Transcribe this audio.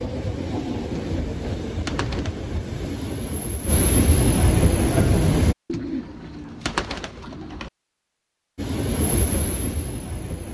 (no speech)